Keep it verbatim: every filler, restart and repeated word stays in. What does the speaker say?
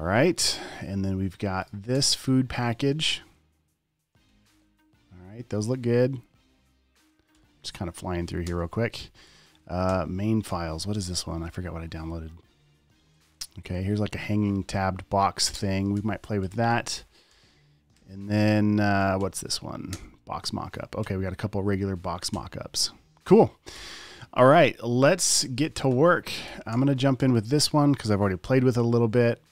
All right, and then we've got this food package. All right, those look good. Just kind of flying through here real quick. Uh, main files, what is this one? I forgot what I downloaded. Okay, here's like a hanging tabbed box thing. We might play with that. And then, uh, what's this one? Box mockup. Okay, we got a couple of regular box mockups. Cool. All right, let's get to work. I'm going to jump in with this one because I've already played with it a little bit.